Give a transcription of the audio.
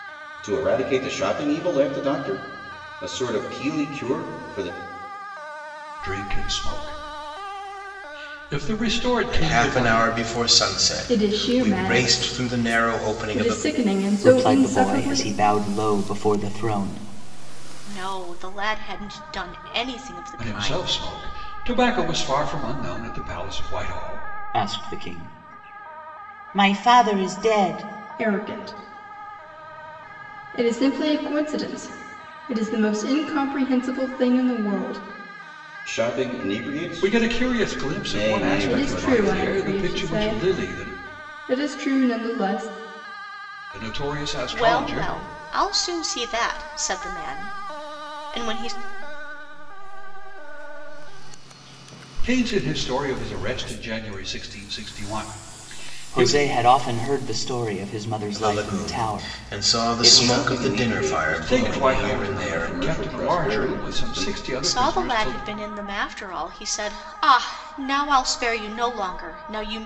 To eradicate the shocking evil, laughed the doctor? A sort of Keeley cure for the... Drink and smoke. If the restored king... Half an hour before sunset, it is sheer we raced through the narrow opening of the... It is sickening and so replied the boy as he bowed low before the throne. No, the lad hadn't done anything of the kind. And himself smoke. Tobacco was far from unknown at the Palace of Whitehall. Asked the king. My father is dead. Arrogant. It is simply a coincidence. It is the most incomprehensible thing in the world. Shopping inebriates? We get a curious glimpse of one aspect of life there, the picture which Lily... It is true nonetheless. The notorious astrologer... Well, I'll soon see that, said the man. And when he's... Keynes in his story of his arrest in January 1661. Jose had often heard the story of his mother's life in the tower, and saw the smoke of the dinner fire blowing here and there, and kept it larger with some 60 other. Saw the lad had been in them after all. He said, "Ah, now I'll spare you no longer. Now you